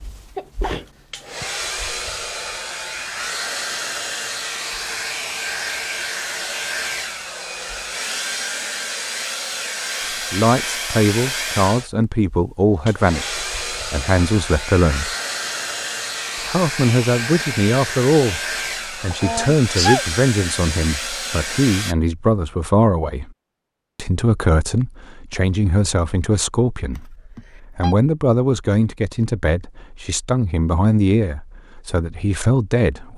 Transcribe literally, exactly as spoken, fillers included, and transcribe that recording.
Lights, table, cards and people all had vanished, and Hans was left alone. Halfman has outwitted me after all, and she turned to wreak vengeance on him, but he and his brothers were far away. Into a curtain, changing herself into a scorpion, and when the brother was going to get into bed, she stung him behind the ear, so that he fell dead